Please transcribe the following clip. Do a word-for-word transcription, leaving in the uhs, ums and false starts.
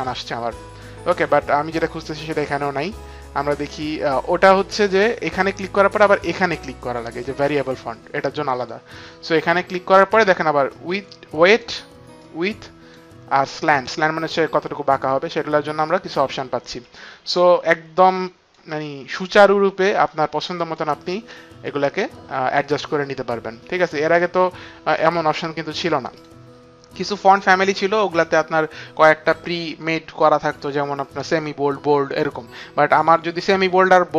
আসছে আমার। ওকে, বাট আমি যেটা খুঁজতেছি সেটা এখানেও নাই। আমরা দেখি ওটা হচ্ছে যে এখানে ক্লিক করার পর আবার এখানে ক্লিক করা লাগে, যে ভ্যারিয়েবল ফন্ট, এটার জন্য আলাদা। সো এখানে ক্লিক করার পরে দেখেন আবার with wait with R slant, slant মানে হচ্ছে কতটুকু বাঁকা হবে, সেগুলোর জন্য আমরা কিছু অপশান পাচ্ছি। সো একদম মানে সুচারুরূপে আপনার পছন্দ মতন আপনি এগুলাকে অ্যাডজাস্ট করে নিতে পারবেন, ঠিক আছে। এর আগে তো এমন অপশান কিন্তু ছিল না। কিছু ফন্ট ফ্যামিলি ছিল, ওগুলাতে আপনার কয়েকটা প্রি মেড করা থাকতো, যেমন আপনার সেমি বোল্ড, বোল্ড এরকম। বাট আমার যদি সেমি বোল্ড আর